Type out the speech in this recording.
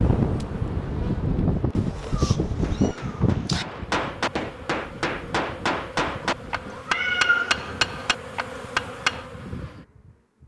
(no speech)